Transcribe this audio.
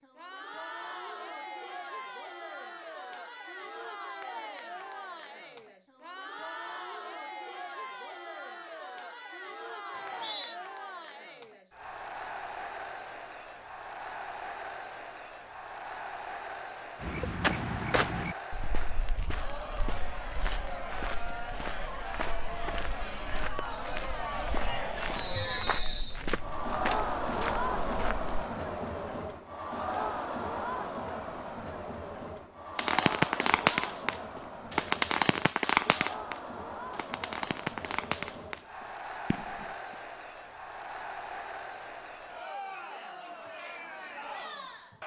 (no speech)